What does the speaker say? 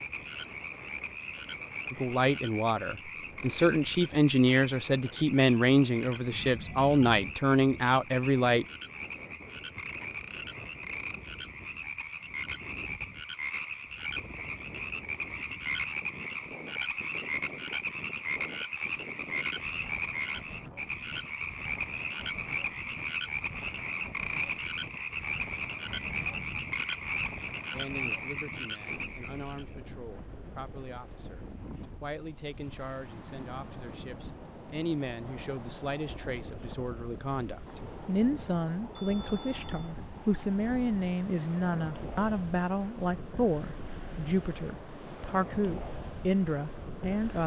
Light and water, and certain chief engineers are said to keep men ranging over the ships all night, turning out every light. Landing with Liberty men, an unarmed patrol, properly officer, to quietly take in charge and send off to their ships any men who showed the slightest trace of disorderly conduct. Ninsun links with Ishtar, whose Sumerian name is Nana, god of battle like Thor, Jupiter, Tarku, Indra, and others.